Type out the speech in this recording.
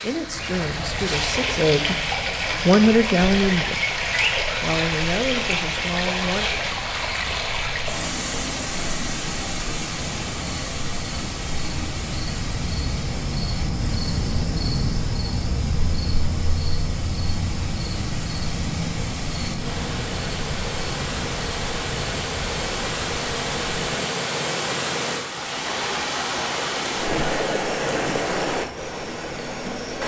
In its stern, stood a 6-egg, 100-gallon engine, while in the nose was a small